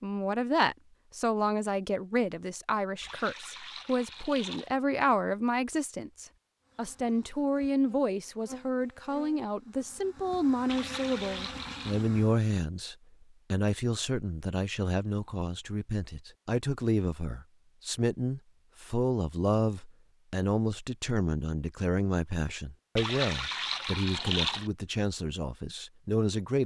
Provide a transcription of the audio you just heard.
What of that? So long as I get rid of this Irish curse, who has poisoned every hour of my existence. A stentorian voice was heard calling out the simple monosyllable. I am in your hands, and I feel certain that I shall have no cause to repent it. I took leave of her, smitten, full of love, and almost determined on declaring my passion. I was well that he was connected with the Chancellor's office, known as a great